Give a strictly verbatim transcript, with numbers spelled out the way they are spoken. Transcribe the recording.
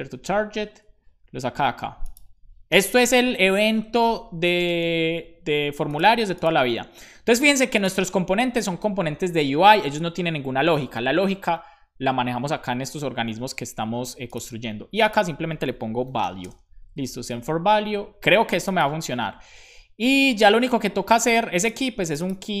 to target, lo saca acá. Esto es el evento de, de formularios de toda la vida. Entonces fíjense que nuestros componentes son componentes de U I, ellos no tienen ninguna lógica. La lógica la manejamos acá en estos organismos que estamos eh, construyendo. Y acá simplemente le pongo value. Listo, send for value. Creo que esto me va a funcionar. Y ya lo único que toca hacer, ese key, pues es un key